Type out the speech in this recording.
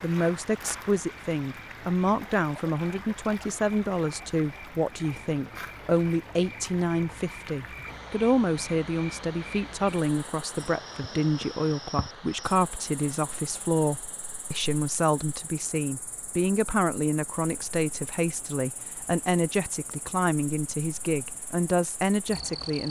the most exquisite thing, and marked down from $127 to, what do you think, only $89.50. Could almost hear the unsteady feet toddling across the breadth of dingy oilcloth which carpeted his office floor. Isham was seldom to be seen, being apparently in a chronic state of hastily and energetically climbing into his gig, and as energetically and